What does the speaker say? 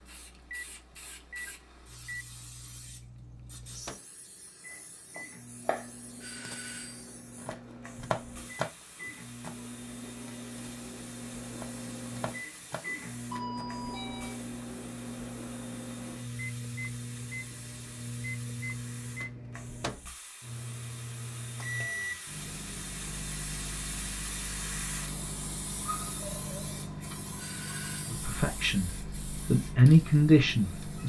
Perfection than any condition